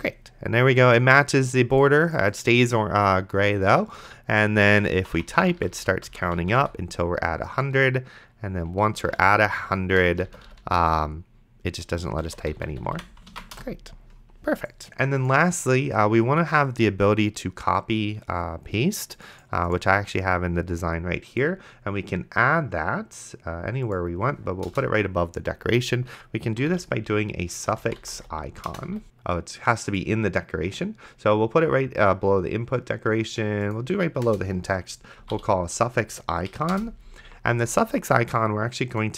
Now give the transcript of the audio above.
Great, and there we go. It matches the border. It stays gray though. And then if we type, it starts counting up until we're at 100. And then once we're at 100, it just doesn't let us type anymore. Great, perfect. And then lastly, we want to have the ability to copy paste, which I actually have in the design right here. And we can add that anywhere we want, but we'll put it right above the decoration. We can do this by doing a suffix icon. Oh, it has to be in the decoration. So we'll put it right below the input decoration. We'll do right below the hint text. We'll call a suffix icon. And the suffix icon, we're actually going